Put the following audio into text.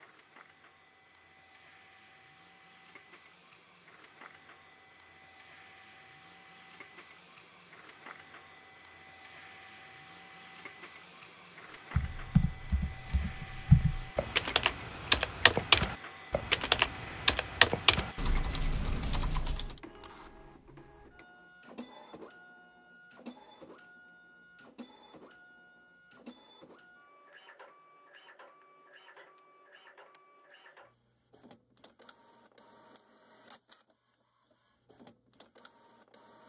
(no speech)